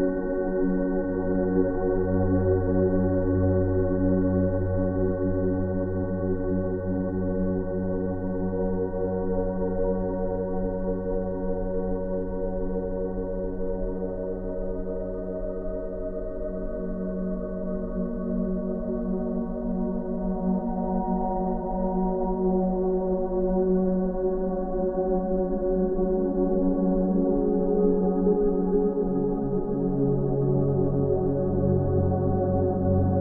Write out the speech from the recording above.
(no speech)